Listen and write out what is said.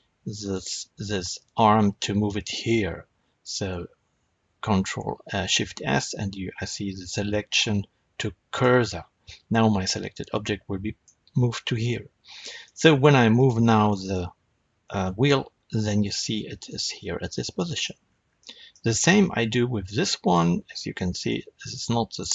this arm to move it here. So Control-Shift-S, and I see the selection to cursor. Now my selected object will be moved to here. So when I move now the wheel, then you see it is here at this position. The same I do with this one. As you can see, this is not the